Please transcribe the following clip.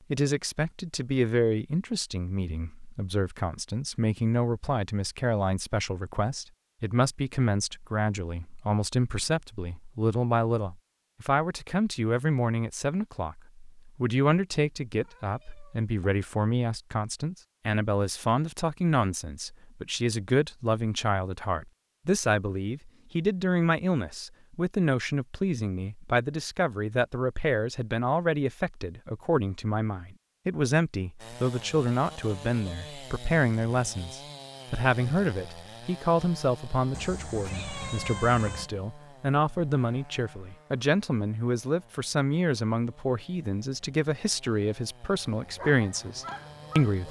"It is expected to be a very interesting meeting," observed Constance, making no reply to Miss Caroline's special request. "It must be commenced gradually, almost imperceptibly, little by little. If I were to come to you every morning at 7 o'clock, would you undertake to get up and be ready for me?" asked Constance. "Annabel is fond of talking nonsense, but she is a good, loving child at heart. This, I believe, he did during my illness, with the notion of pleasing me by the discovery that the repairs had been already effected according to my mind. It was empty, though the children ought to have been there, preparing their lessons. But having heard of it, he called himself upon the churchwarden, Mr. Brownrigg still, and offered the money cheerfully. A gentleman who has lived for some years among the poor heathens is to give a history of his personal experiences. Angry with